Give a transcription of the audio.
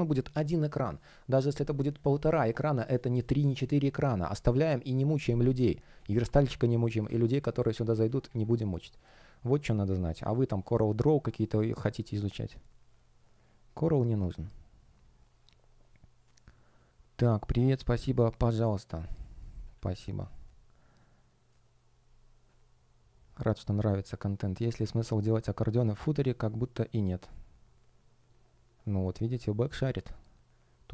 будет один экран. Даже если это будет 1,5 экрана, это не 3, не 4 экрана. Оставляем и не мучаем людей. И верстальщика не мучаем, и людей, которые сюда зайдут, не будем мучить. Вот что надо знать. А вы там Corel Draw какие-то хотите изучать. Corel не нужен. Так, привет, спасибо, пожалуйста. Спасибо. Рад, что нравится контент. Есть ли смысл делать аккордеоны в футере? Как будто и нет. Ну вот, видите, бэк шарит.